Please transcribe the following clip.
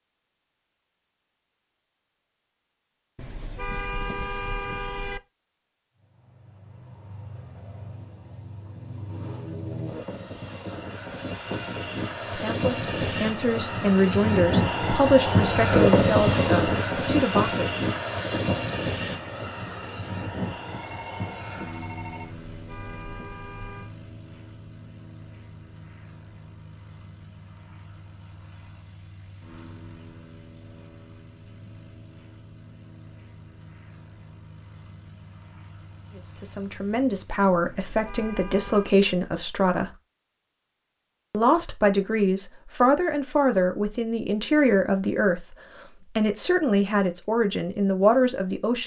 Pamphlets, answers, and rejoinders published respecting the skeleton of Pteudobacchus. To some tremendous power effecting the dislocation of strata. Lost by degrees farther and farther within the interior of the earth, and it certainly had its origin in the waters of the ocean